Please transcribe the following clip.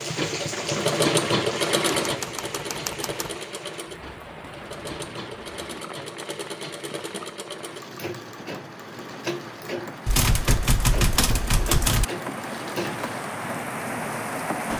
(no speech)